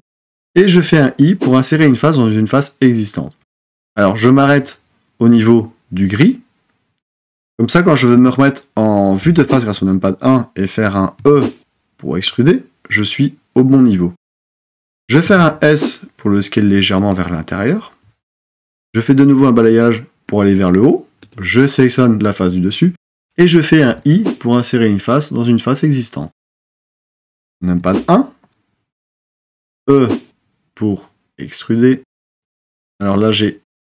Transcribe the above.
et je fais un I pour insérer une face dans une face existante. Alors je m'arrête au niveau du gris. Comme ça, quand je veux me remettre en vue de face grâce au numpad 1 et faire un E pour extruder, je suis au bon niveau. Je vais faire un S pour le scale légèrement vers l'intérieur. Je fais de nouveau un balayage pour aller vers le haut. Je sélectionne la face du dessus. Et je fais un I pour insérer une face dans une face existante. Numpad 1. E pour extruder. Alors là, j'ai